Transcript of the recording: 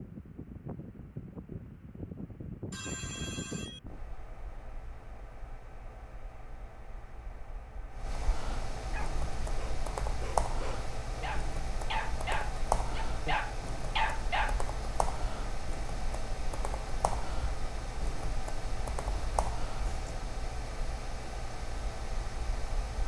(no speech)